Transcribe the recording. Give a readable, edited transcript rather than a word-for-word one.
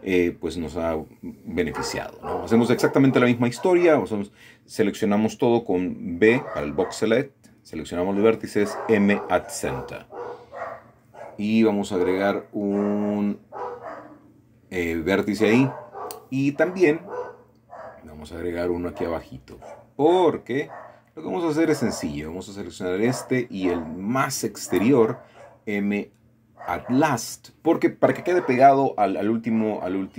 pues nos ha beneficiado, ¿no? Hacemos exactamente la misma historia, seleccionamos todo con B para el Box Select, seleccionamos los vértices, M at Center. Y vamos a agregar un vértice ahí. Y también vamos a agregar uno aquí abajito. Porque lo que vamos a hacer es sencillo. Vamos a seleccionar este y el más exterior, M at Last. Porque para que quede pegado al último